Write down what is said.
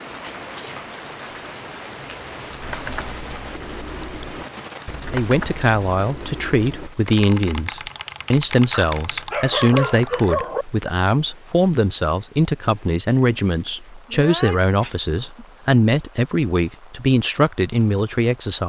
They went to Carlisle to treat with the Indians, finished themselves as soon as they could with arms, formed themselves into companies and regiments, chose their own officers, and met every week to be instructed in military exercise.